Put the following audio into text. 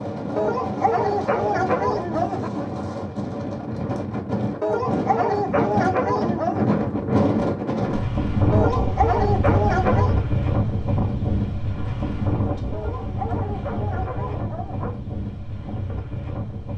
(no speech)